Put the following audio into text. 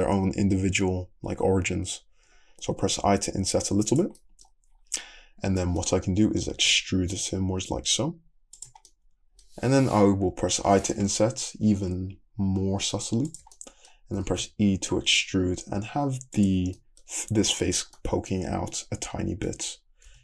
their own individual like origins. So I'll press I to inset a little bit. And then what I can do is extrude it inwards like so. And then I will press I to inset even more subtly. And then press E to extrude and have this face poking out a tiny bit.